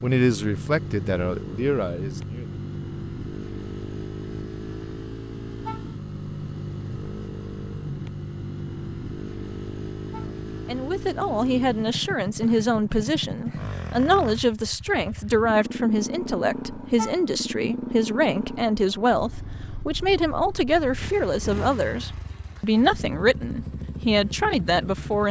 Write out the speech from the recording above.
when it is reflected that a lira is nearly. And with it all he had an assurance in his own position, a knowledge of the strength derived from his intellect, his industry, his rank, and his wealth, which made him altogether fearless of others. Be nothing written. He had tried that before